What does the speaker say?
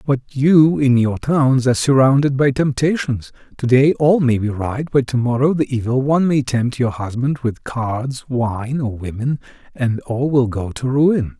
But you, in your towns, are surrounded by temptations. Today all may be right, but tomorrow the evil one may tempt your husband with cards, wine, or women, and all will go to ruin.